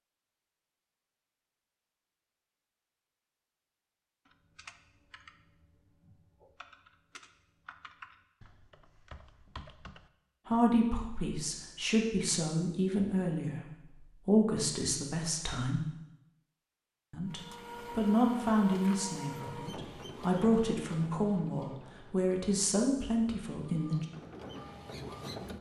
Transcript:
Hardy poppies should be sown even earlier. August is the best time. But not found in this neighbourhood. I brought it from Cornwall, where it is so plentiful in the